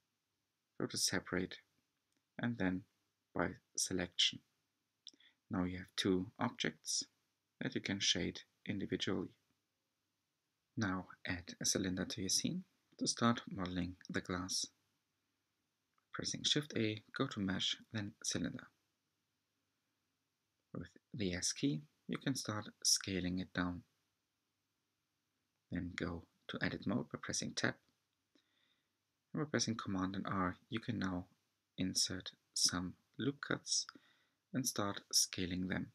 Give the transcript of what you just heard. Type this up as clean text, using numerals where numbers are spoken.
Go to separate and then by selection. Now you have two objects that you can shade individually. Now add a cylinder to your scene to start modeling the glass. Pressing Shift A, go to Mesh, then Cylinder. With the S key, you can start scaling it down. Then go to Edit Mode by pressing Tab. And by pressing Command and R, you can now insert some loop cuts and start scaling them.